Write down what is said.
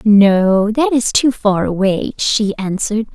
"No, that is too far away," she answered.